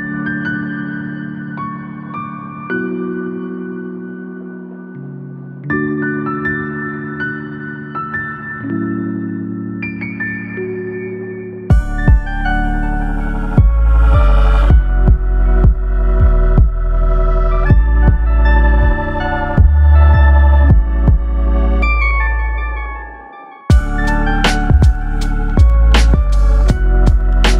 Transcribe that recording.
(no speech)